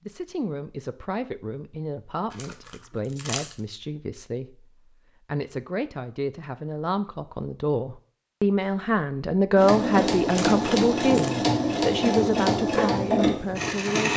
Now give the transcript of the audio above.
The sitting room is a private room in an apartment, explained Ned mischievously, and it's a great idea to have an alarm clock on the door. Female hand, and the girl had the uncomfortable feeling that she was about to pry into personal relations.